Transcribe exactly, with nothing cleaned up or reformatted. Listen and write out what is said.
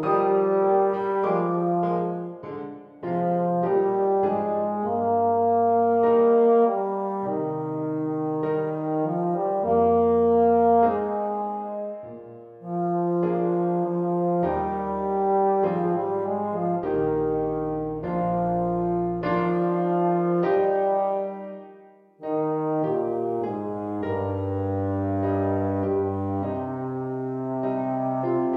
(no speech)